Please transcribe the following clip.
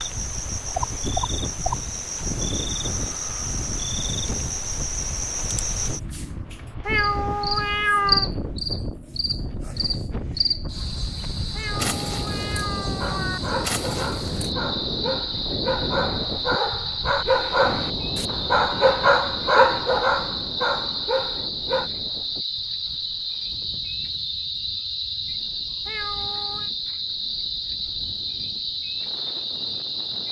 (no speech)